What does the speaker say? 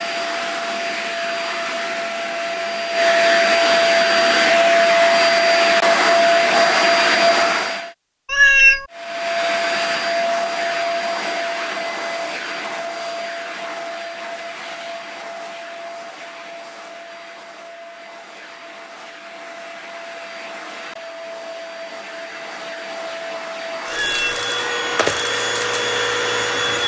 (no speech)